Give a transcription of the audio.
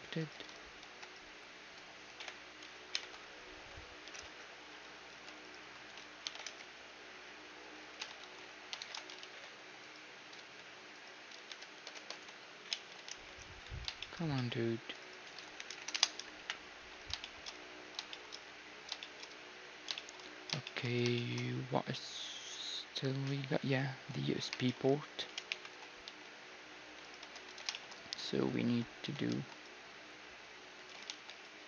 connected. Come on, dude. Okay, what is still we got? Yeah, the USB port. So we need to do